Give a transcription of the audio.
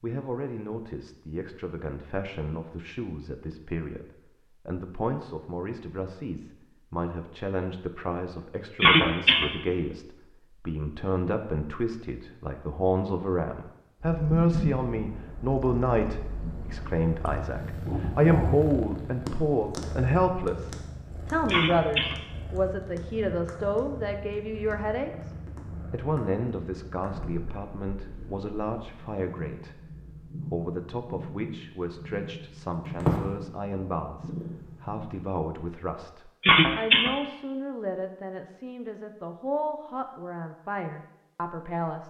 We have already noticed the extravagant fashion of the shoes at this period, and the points of Maurice de Bracy's might have challenged the prize of extravagance with the gayest, being turned up and twisted like the horns of a ram. "Have mercy on me, noble knight," exclaimed Isaac. "I am old and poor and helpless." "Tell me, brothers, was it the heat of the stove that gave you your headaches?" At one end of this ghastly apartment was a large fire grate, over the top of which were stretched some transverse iron bars, half devoured with rust. "I'd no sooner lit it than it seemed as if the whole hut were on fire. Copper Palace,